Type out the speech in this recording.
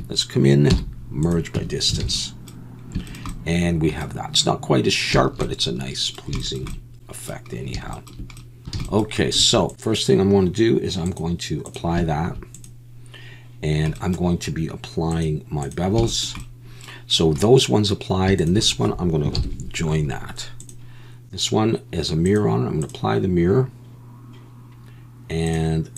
Let's come in, merge by distance. And we have that. It's not quite as sharp, but it's a nice, pleasing effect anyhow. Okay, so first thing I'm going to do is I'm going to apply that. And I'm going to be applying my bevels. So those ones applied, and this one I'm going to join that. This one has a mirror on it. I'm going to apply the mirror. And